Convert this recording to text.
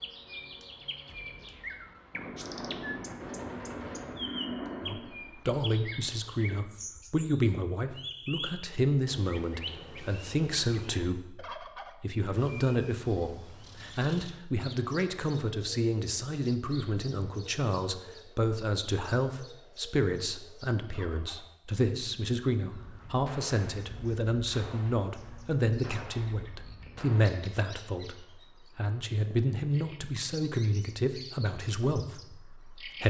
Darling Mrs. Greenhow, will you be my wife? Look at him this moment, and think so too, if you have not done it before. And we have the great comfort of seeing decided improvement in Uncle Charles, both as to health, spirits, and appearance. To this Mrs. Greenow half assented with an uncertain nod, and then the captain went to mend that fault, and she had bidden him not to be so communicative about his wealth.